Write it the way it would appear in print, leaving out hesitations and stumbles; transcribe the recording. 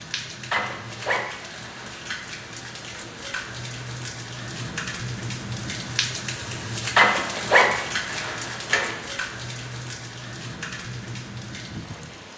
(no speech)